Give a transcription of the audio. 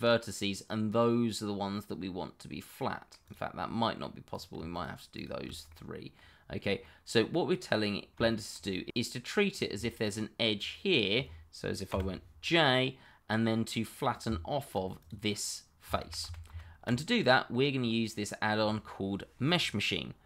vertices, and those are the ones that we want to be flat. In fact, that might not be possible. We might have to do those 3. Okay, so what we're telling Blender to do is to treat it as if there's an edge here, so as if I went J, and then to flatten off of this face. And to do that, we're going to use this add-on called Mesh Machine.